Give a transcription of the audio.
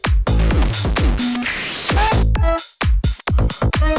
(no speech)